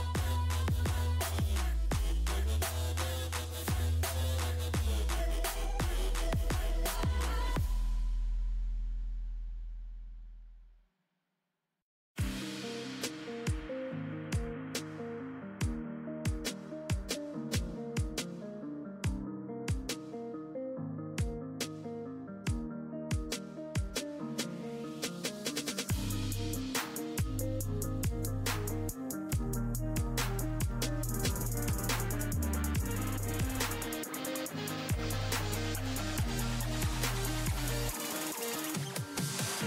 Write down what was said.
(no speech)